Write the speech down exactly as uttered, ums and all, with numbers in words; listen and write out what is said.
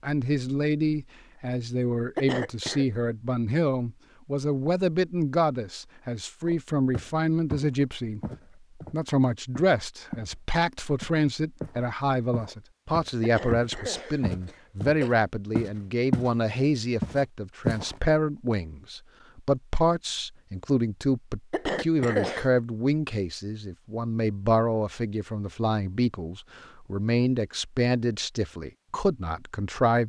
And his lady, as they were able to see her at Bun Hill, was a weather-bitten goddess, as free from refinement as a gypsy, not so much dressed as packed for transit at a high velocity. Parts of the apparatus were spinning very rapidly and gave one a hazy effect of transparent wings, but parts, including two peculiarly curved wing cases, if one may borrow a figure from the flying beetles, remained expanded stiffly, could not contrive